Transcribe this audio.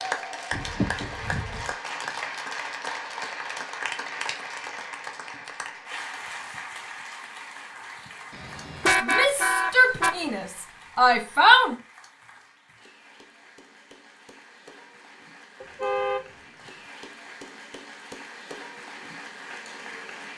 Mr. Penis, I found...